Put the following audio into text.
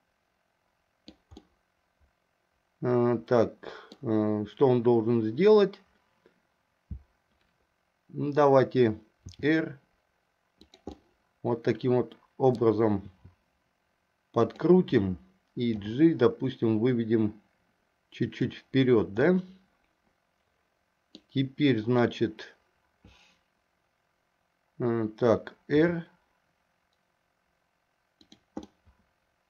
Так, что он должен сделать? Давайте R вот таким вот образом подкрутим и G, допустим, выведем чуть-чуть вперед, да? Теперь, значит, так, R